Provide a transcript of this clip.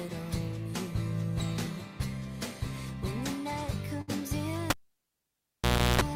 (no speech)